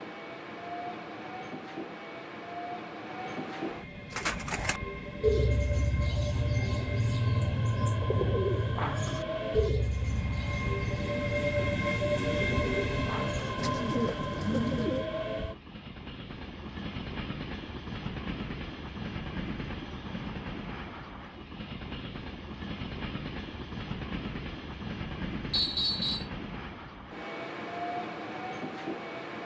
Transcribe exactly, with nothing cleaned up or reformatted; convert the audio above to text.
(no speech)